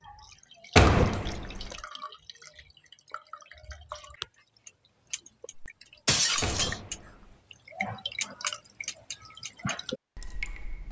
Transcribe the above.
(no speech)